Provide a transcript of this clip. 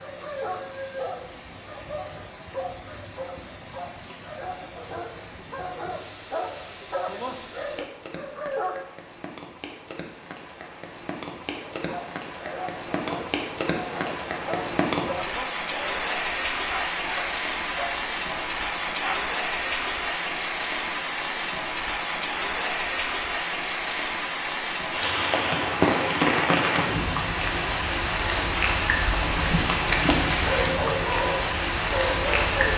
Comment?